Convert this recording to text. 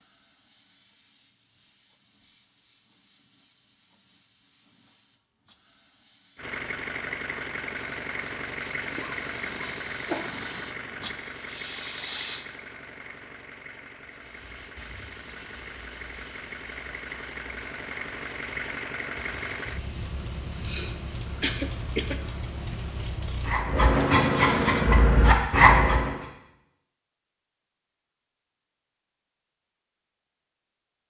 (no speech)